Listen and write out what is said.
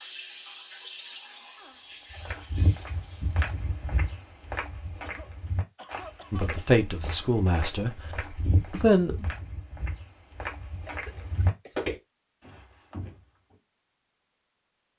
But the fate of the schoolmaster, then...